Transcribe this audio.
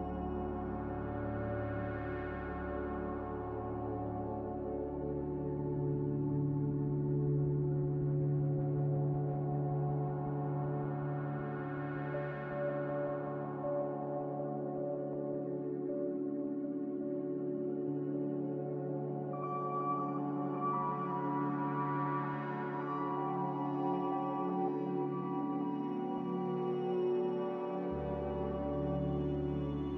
(no speech)